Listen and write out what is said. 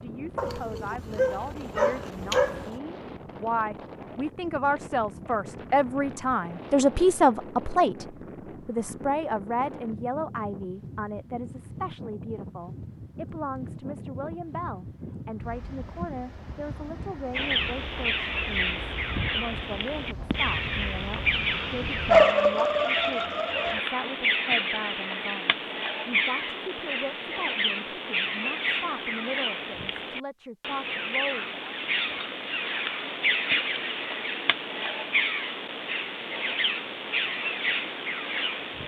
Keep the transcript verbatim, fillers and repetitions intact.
Do you suppose I've lived all these years and not seen? Why, we think of ourselves first every time. There's a piece of a plate with a spray of red and yellow ivy on it that is especially beautiful. It belongs to Mister William Bell, and right in the corner there is a little ring of great birch trees. The most romantic spot near enough. David came and walked to the table and sat with his head bowed on his arms. You've got to keep your wits about you and thinking and not stop in the middle of things to let your thoughts roll.